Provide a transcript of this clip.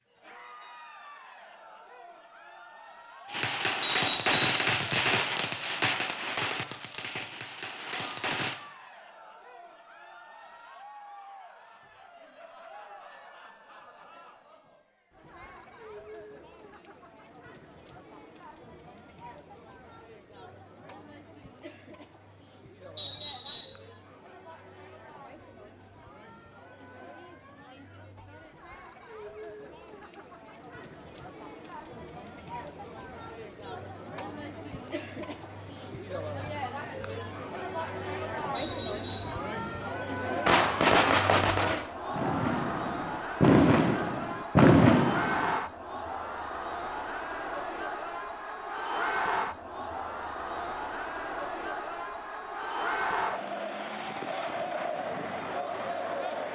(no speech)